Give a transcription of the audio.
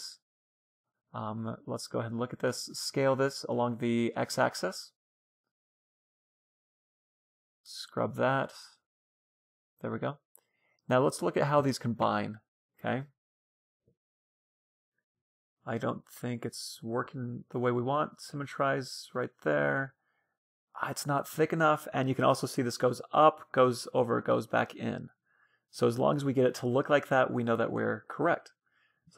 Let's go ahead and look at this, scale this along the x-axis. Scrub that. There we go. Now let's look at how these combine, okay? I don't think it's working the way we want. Symmetrize right there. It's not thick enough, and you can also see this goes up, goes over, goes back in. So as long as we get it to look like that, we know that we're correct. So